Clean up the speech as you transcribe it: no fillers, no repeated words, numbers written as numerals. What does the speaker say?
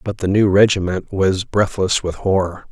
but the new regiment was breathless with horror.